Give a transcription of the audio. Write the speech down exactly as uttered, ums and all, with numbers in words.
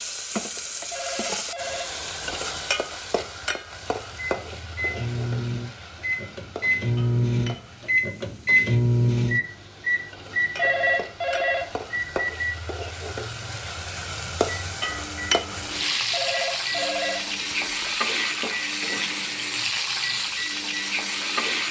(no speech)